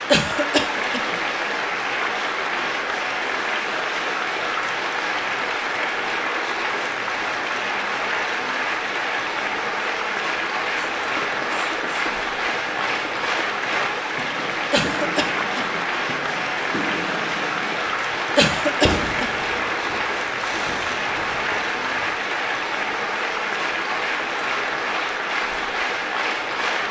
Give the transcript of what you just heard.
(no speech)